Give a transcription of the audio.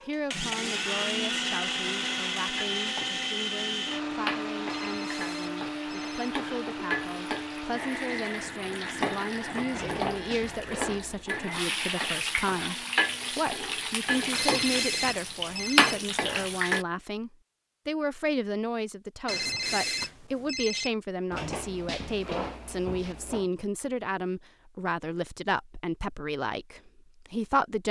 Here upon the glorious shouting, the rapping, the jingling, the clattering, and the shouting, with plentiful da capo, pleasanter than a strain of sublimest music in the ears that receive such a tribute for the first time. "What, you think you could have made it better for him?" said Mr. Irwine, laughing. They were afraid of the noise of the toast, but it would be a shame for them not to see you at table, and we have seen considered Adam rather lifted up and peppery-like. He thought the